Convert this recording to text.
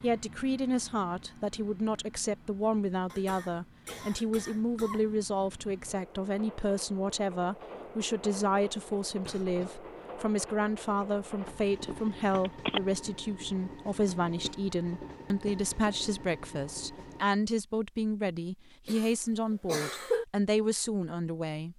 He had decreed in his heart that he would not accept the one without the other, and he was immovably resolved to exact of any person whatever who should desire to force him to live, from his grandfather, from fate, from hell, the restitution of his vanished Eden. And they dispatched his breakfast, and his boat being ready, he hastened on board, and they were soon under way.